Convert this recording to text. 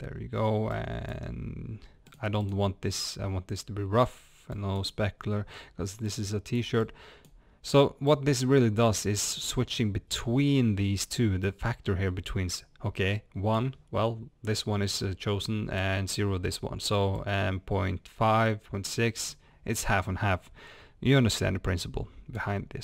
There we go. And I don't want this. I want this to be rough and no specular, because this is a t-shirt. So what this really does is switching between these two. The factor here between, okay, 1, well, this one is chosen, and 0 this one. So 0.5, 0.6, it's half and half. You understand the principle behind this.